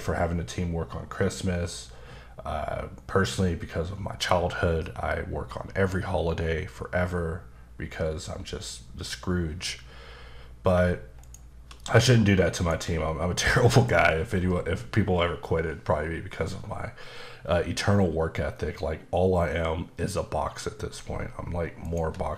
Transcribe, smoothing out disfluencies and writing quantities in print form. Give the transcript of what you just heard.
for having a team work on Christmas. Personally, because of my childhood, I work on every holiday forever because I'm just the Scrooge. But I shouldn't do that to my team. I'm a terrible guy. If people ever quit, it'd probably be because of my eternal work ethic. Like, all I am is a box at this point. I'm like more